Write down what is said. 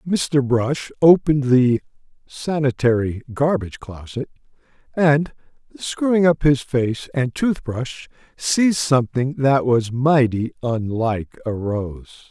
Mr. Brush opened the sanitary garbage closet and, screwing up his face and toothbrush, seized something that was mighty unlike a rose.